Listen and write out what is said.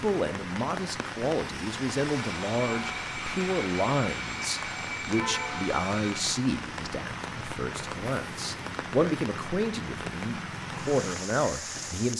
simple and modest qualities resembled the large, pure lines which the eye sees at first glance. One became acquainted with him in a quarter of an hour, and he himself